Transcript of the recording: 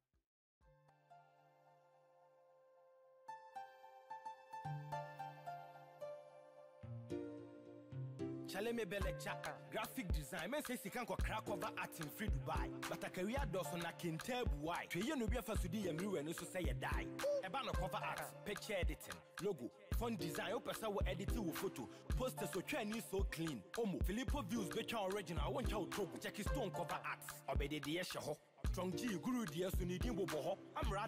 Chale me bele chaka graphic design men say sikan ko crack over art in free Dubai but a career does na kintabu why twe ye no bia fa sudi ya mriwe no so say ye die e ba no cover art picture editing logo font design opesa wo edit wo photo poster so twa ni so clean omo Filippo views be twa original won cha wo trouble check stone cover art obede de ye hye ho strong G guru de so ni din bobo ho amra